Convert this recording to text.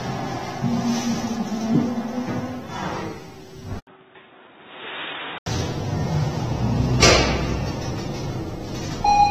(no speech)